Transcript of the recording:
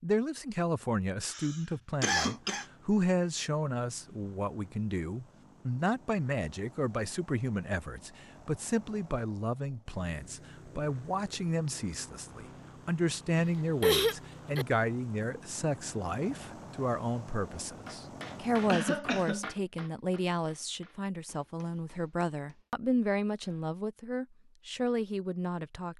There lives in California a student of plant life who has shown us what we can do, not by magic or by superhuman efforts, but simply by loving plants, by watching them ceaselessly, understanding their ways, and guiding their sex life to our own purposes. Care was, of course, taken that Lady Alice should find herself alone with her brother. Not been very much in love with her, surely he would not have talked